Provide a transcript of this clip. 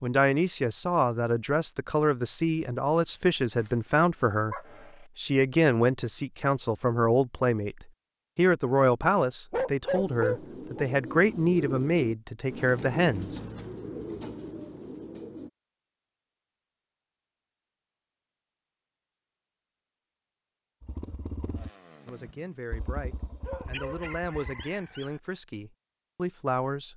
When Dionysia saw that a dress the color of the sea and all its fishes had been found for her, she again went to seek counsel from her old playmate. Here at the royal palace, they told her that they had great need of a maid to take care of the hens. It was again very bright, and the little lamb was again feeling frisky. Flowers,